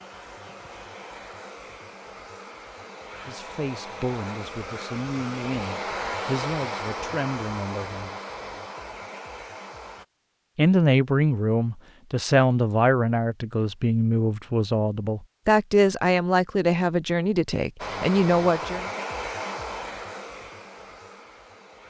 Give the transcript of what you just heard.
His face burned as with the simoon wind. His legs were trembling under him. In the neighbouring room, the sound of iron articles being moved was audible. Fact is, I am likely to have a journey to take, and you know what journey?